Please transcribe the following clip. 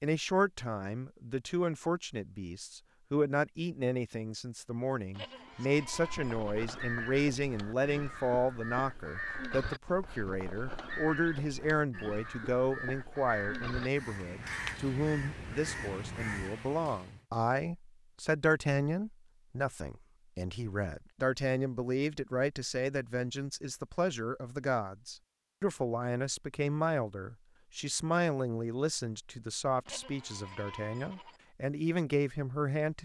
In a short time, the two unfortunate beasts, who had not eaten anything since the morning, made such a noise in raising and letting fall the knocker that the procurator ordered his errand boy to go and inquire in the neighborhood to whom this horse and mule belonged. "I," said D'Artagnan, "nothing." And he read. D'Artagnan believed it right to say that vengeance is the pleasure of the gods. The beautiful lioness became milder. She smilingly listened to the soft speeches of D'Artagnan, and even gave him her hand to